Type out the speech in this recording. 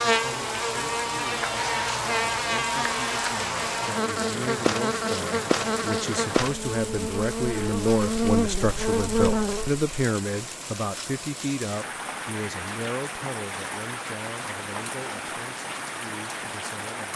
which is supposed to have been directly in the north when the structure was built. At the pyramid, about 50 feet up, there is a narrow tunnel that runs down at an angle of 26 degrees to the center of